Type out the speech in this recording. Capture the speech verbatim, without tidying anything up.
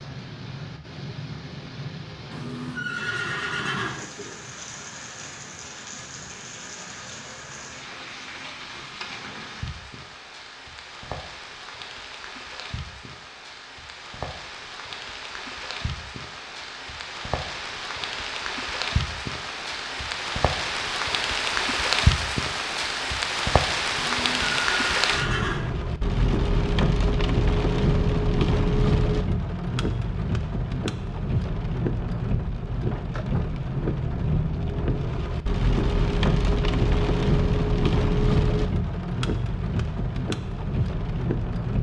(no speech)